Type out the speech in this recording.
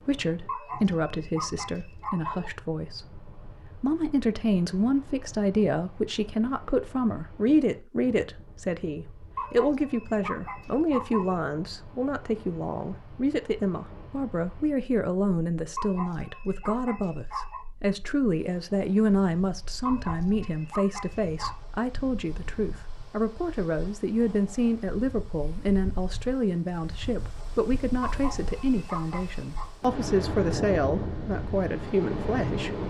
"Richard," interrupted his sister, in a hushed voice, "Mamma entertains one fixed idea which she cannot put from her." "Read it," said he. "It will give you pleasure. Only a few lines. Will not take you long. Read it to Emma." "Barbara, we are here alone in the still night, with God above us. As truly as that you and I must sometime meet Him face to face, I told you the truth. A report arose that you had been seen at Liverpool in an Australian-bound ship, but we could not trace it to any foundation. Offices for the sale, not quite of human flesh.